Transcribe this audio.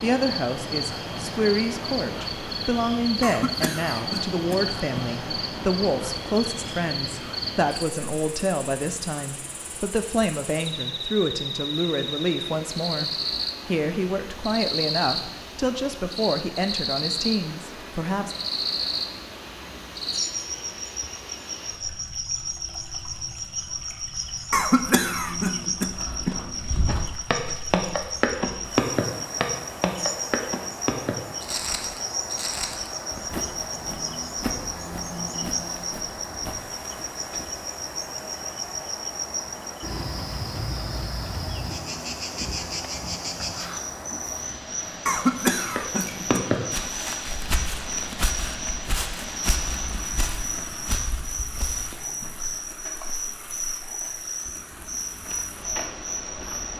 The other house is Squeery's Court, belonging then and now to the Ward family, the wolf's closest friends. That was an old tale by this time, but the flame of anger threw it into lurid relief once more. Here he worked quietly enough till just before he entered on his teens, perhaps.